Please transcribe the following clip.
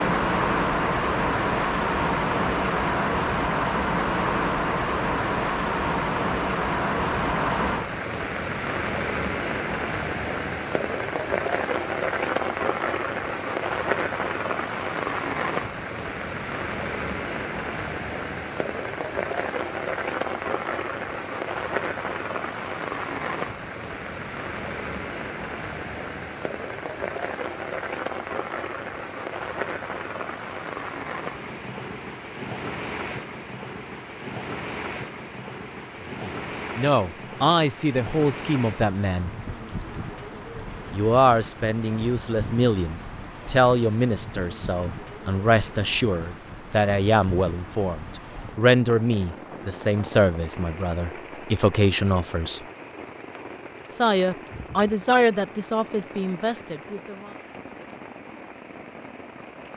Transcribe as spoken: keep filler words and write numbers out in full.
No, I see the whole scheme of that man. You are spending useless millions. Tell your ministers so, and rest assured that I am well informed. Render me the same service, my brother, if occasion offers. Sire, I desire that this office be invested with the right...